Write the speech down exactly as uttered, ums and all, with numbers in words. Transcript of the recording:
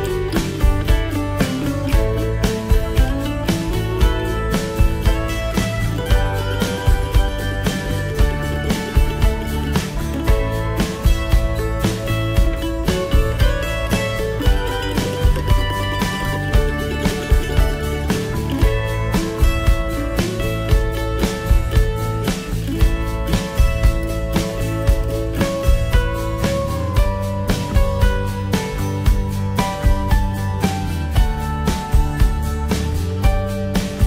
(no speech)